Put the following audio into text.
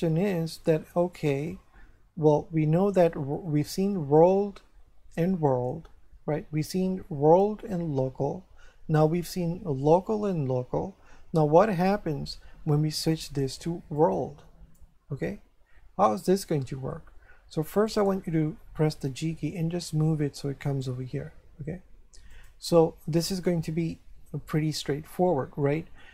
is that, okay, well, we know that we've seen world and world, right? We've seen world and local. Now we've seen local and local. Now what happens when we switch this to world? Okay, how is this going to work? So first I want you to press the G key and just move it so it comes over here. Okay, so this is going to be pretty straightforward, right?